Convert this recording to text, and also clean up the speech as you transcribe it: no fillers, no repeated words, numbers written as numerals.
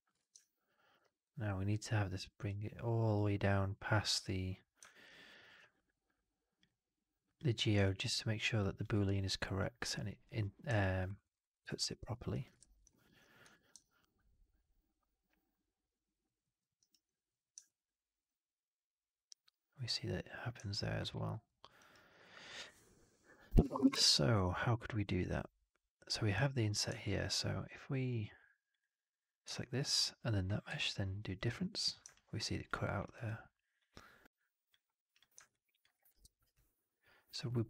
Now we need to have this bring it all the way down past the geo, just to make sure that the boolean is correct and it puts it properly. We see that it happens there as well. So how could we do that? So we have the inset here, so if we select this and then that mesh, then do difference, we see it cut out there. So we